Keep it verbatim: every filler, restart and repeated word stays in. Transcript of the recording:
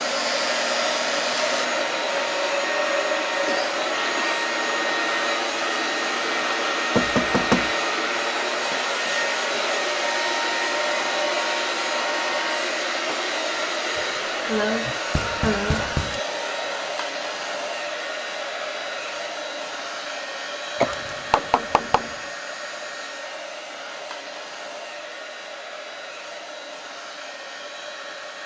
Hello? Hello?